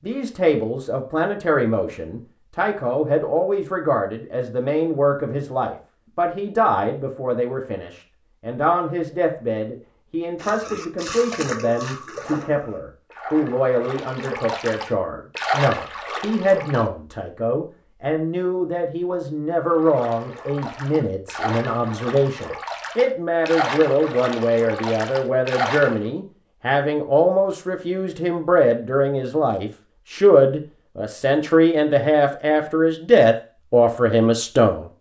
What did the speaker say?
These tables of planetary motion Tycho had always regarded as the main work of his life, but he died before they were finished, and on his deathbed he entrusted the completion of them to Kepler, who loyally undertook their charge. No, he had known Tycho, and knew that he was never wrong 8 minutes in an observation. It mattered little one way or the other whether Germany, having almost refused him bread during his life, should, a century and a half after his death, offer him a stone.